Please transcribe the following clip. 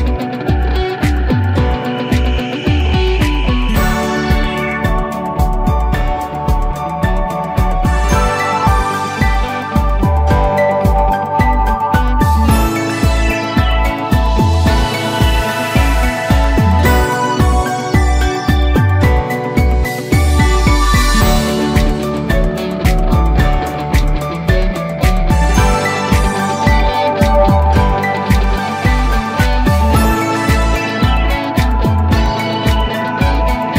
(no speech)